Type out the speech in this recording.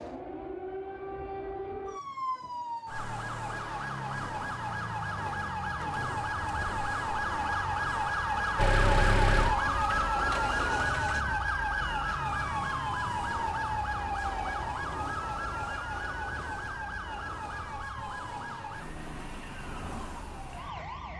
(no speech)